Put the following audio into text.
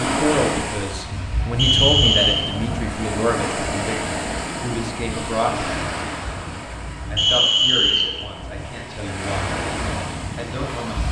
foil, because when he told me that if Dmitry Fyodorovich was convicted, he would escape abroad, I felt furious at once. I can't tell you why. I don't know myself.